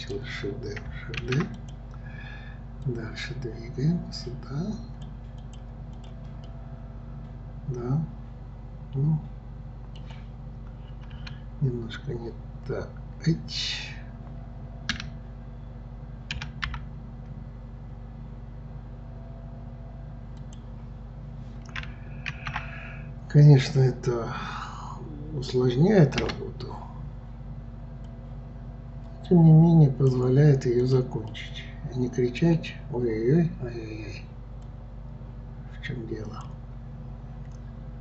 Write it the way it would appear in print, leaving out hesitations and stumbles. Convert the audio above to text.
дальше двигаем сюда, да, ну, немножко не так, конечно, это усложняет работу, тем не менее позволяет ее закончить, а не кричать: ой-ой-ой, ай-яй-яй, в чем дело.